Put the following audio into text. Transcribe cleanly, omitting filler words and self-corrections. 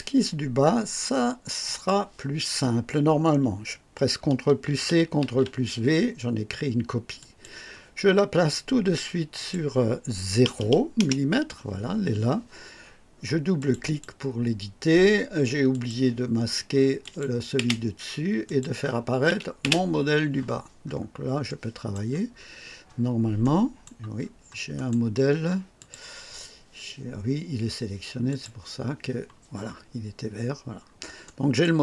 l'esquisse du bas, ça sera plus simple normalement. Je presse CTRL plus C, CTRL plus V, j'en ai créé une copie. Je la place tout de suite sur 0 mm, voilà, elle est là. Je double-clique pour l'éditer. J'ai oublié de masquer celui de dessus et de faire apparaître mon modèle du bas. Donc là, je peux travailler normalement. Oui, j'ai un modèle. Oui, il est sélectionné, c'est pour ça que voilà, il était vert. Voilà. Donc j'ai le